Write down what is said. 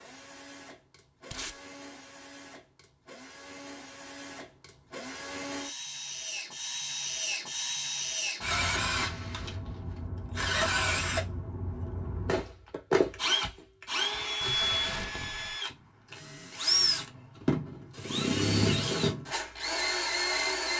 (no speech)